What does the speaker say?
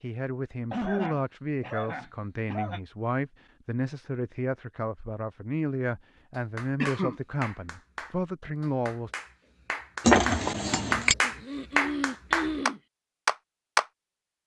He had with him 2 large vehicles containing his wife, the necessary theatrical paraphernalia, and the members of the company. Father Tringlor was...